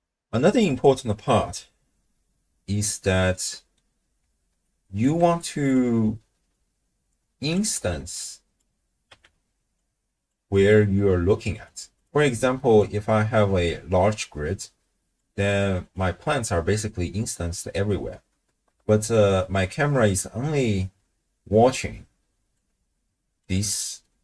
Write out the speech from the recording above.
Another important part is that you want to instance where you are looking at. For example, if I have a large grid, then my plants are basically instanced everywhere. But my camera is only watching this